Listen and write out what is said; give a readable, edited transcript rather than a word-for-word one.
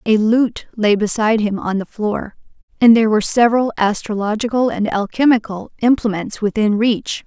A lute lay beside him on the floor, and there were several astrological and alchemical implements within reach.